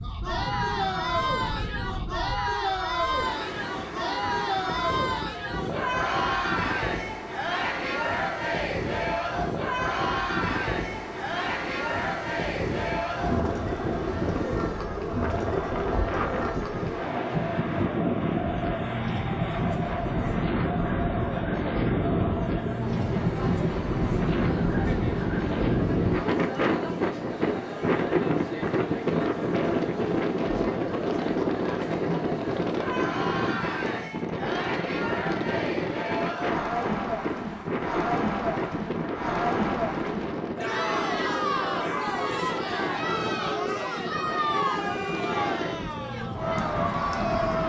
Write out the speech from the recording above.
(no speech)